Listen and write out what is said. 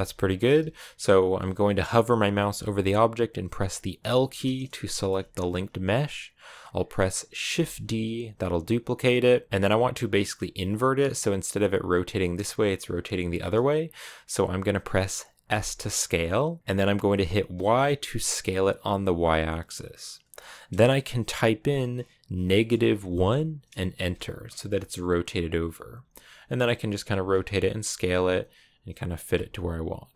That's pretty good. So I'm going to hover my mouse over the object and press the L key to select the linked mesh. I'll press Shift D, that'll duplicate it, and then I want to basically invert it. So instead of it rotating this way, it's rotating the other way. So I'm going to press S to scale, and then I'm going to hit Y to scale it on the Y-axis. Then I can type in -1 and enter so that it's rotated over. And then I can just kind of rotate it and scale it and kind of fit it to where I want.